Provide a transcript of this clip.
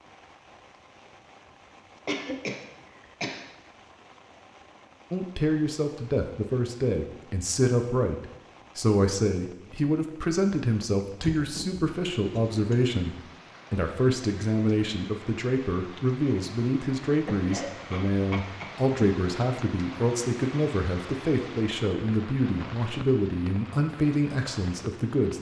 Don't tear yourself to death the first day, and sit upright. So I say, he would have presented himself to your superficial observation, and our first examination of the draper reveals beneath his draperies, for man, all drapers have to be, or else they could never have the faith they show in the beauty, washability, and unfading excellence of the goods